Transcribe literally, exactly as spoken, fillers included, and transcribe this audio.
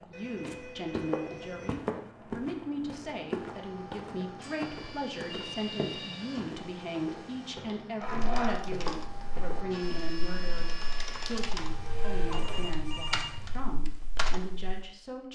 You, gentlemen of the jury, permit me to say that it would give me great pleasure to sentence you to be hanged, each and every one of you, for bringing in a murder guilty only of manslaughter from, and the judge so